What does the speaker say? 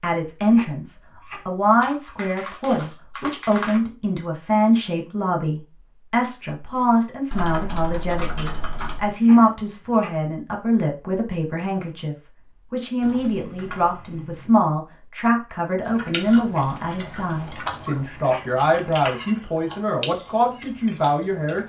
At its entrance, a wide square portal which opened into a fan-shaped lobby. Estra paused and smiled apologetically as he mopped his forehead and upper lip with a paper handkerchief, which he immediately dropped into a small, trap-covered opening in the wall at his side. Singed off your eyebrows, you poisoner! What cause did you vow your hair